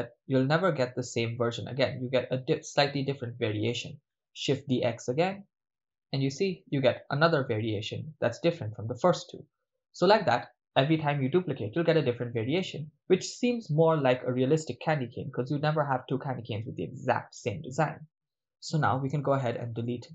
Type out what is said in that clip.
you'll never get the same version again. You get a slightly different variation. Shift DX again, and you see you get another variation that's different from the first two. So like that, every time you duplicate, you'll get a different variation, which seems more like a realistic candy cane because you never have two candy canes with the exact same design. So now we can go ahead and delete